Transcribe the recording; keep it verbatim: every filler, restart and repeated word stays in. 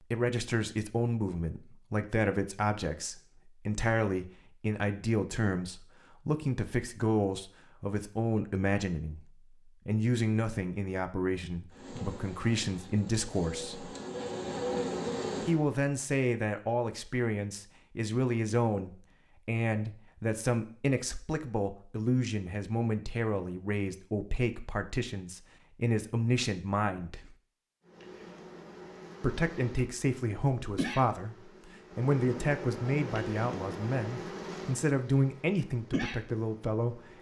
It registers its own movement, like that of its objects, entirely in ideal terms, looking to fix goals of its own imagining, and using nothing in the operation but concretions in discourse. He will then say that all experience is really his own, and that some inexplicable illusion has momentarily raised opaque partitions in his omniscient mind. Protect and take safely home to his father, and when the attack was made by the outlaw's men, instead of doing anything to protect the little fellow,